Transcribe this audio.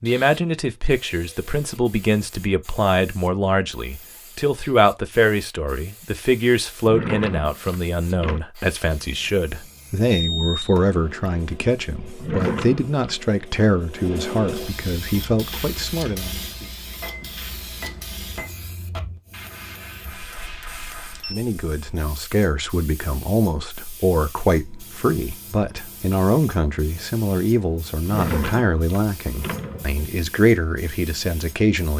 the imaginative pictures, the principle begins to be applied more largely, till throughout the fairy story, the figures float in and out from the unknown, as fancies should. They were forever trying to catch him, but they did not strike terror to his heart because he felt quite smart enough. Many goods now scarce would become almost, or quite, free. But in our own country, similar evils are not entirely lacking. Is greater if he descends occasionally